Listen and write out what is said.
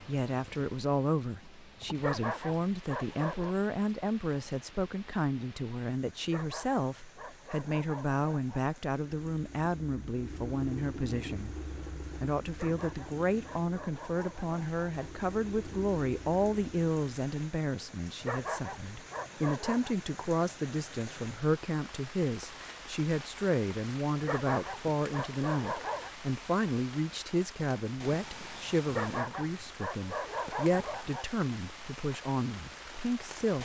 Yet after it was all over, she was informed that the Emperor and Empress had spoken kindly to her, and that she herself had made her bow and backed out of the room admirably for one in her position, and ought to feel that the great honour conferred upon her had covered with glory all the ills and embarrassments she had suffered. In attempting to cross the distance from her camp to his, she had strayed and wandered about far into the night, and finally reached his cabin wet, shivering, and grief-stricken, yet determined to push onward. Pink silk